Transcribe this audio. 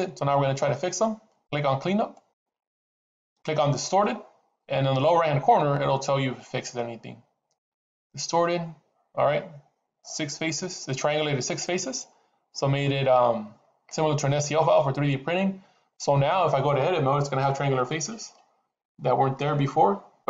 So now we're going to try to fix them. Click on Cleanup. Click on Distorted. And in the lower right hand corner, it'll tell you if it fixes anything. Distorted. All right. 6 faces. The triangulated 6 faces. So made it similar to an STL file for 3D printing. So now if I go to edit mode, it's going to have triangular faces that weren't there before.